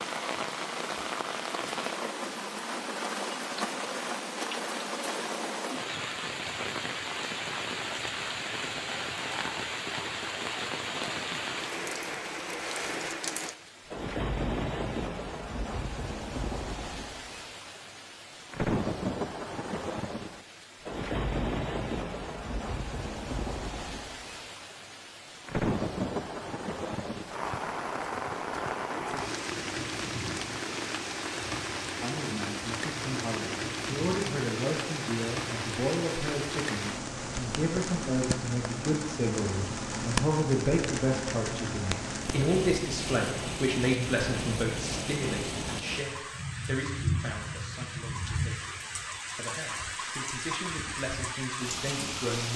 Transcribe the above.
Give her some oil to make a good savory, and tell her to bake the best part chicken. In all this display, which Lady Blessing can both stimulate and share, there is to be found a psychological basis. For the head, the condition which Blessing is then grown